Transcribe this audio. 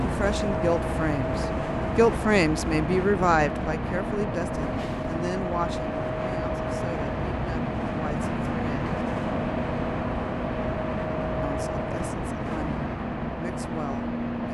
Freshened gilt frames. Gilt frames may be revived by carefully dusting and then washing with 3 ounces of soda beaten up with whites of 3 eggs. Ounce of essence of lemon. Mix well.